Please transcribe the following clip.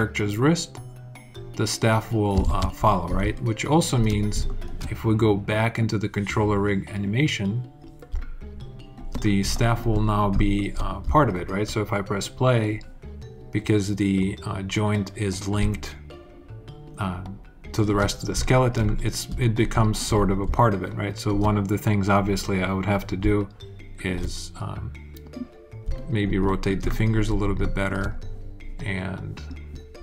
character's wrist, the staff will follow, right? Which also means if we go back into the controller rig animation, the staff will now be part of it, right? So if I press play, because the joint is linked to the rest of the skeleton, it becomes sort of a part of it, right? So one of the things obviously I would have to do is maybe rotate the fingers a little bit better and